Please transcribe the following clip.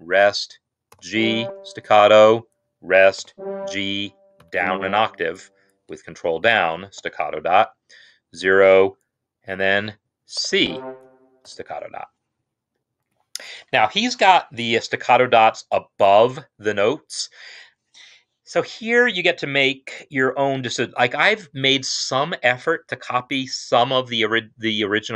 rest, G, staccato, rest, G, down an octave with control down, staccato dot, 0, and then C, staccato dot. Now he's got the staccato dots above the notes. So here you get to make your own decision. Like I've made some effort to copy some of the original